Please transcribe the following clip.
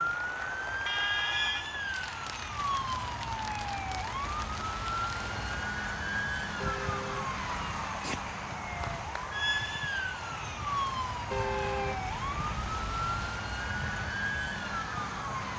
(no speech)